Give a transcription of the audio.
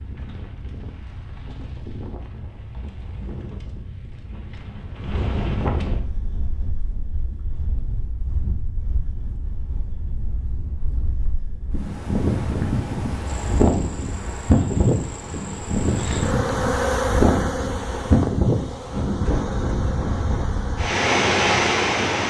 (no speech)